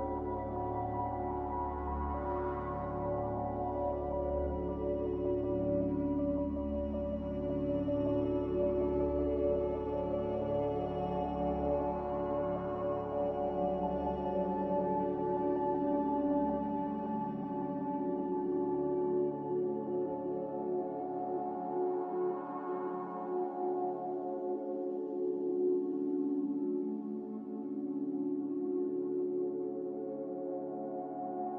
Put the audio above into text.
(no speech)